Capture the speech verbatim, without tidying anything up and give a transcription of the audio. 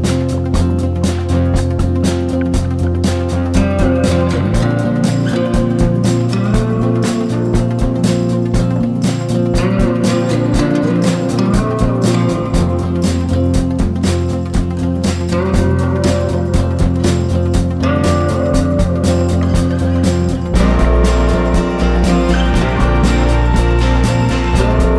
(no speech)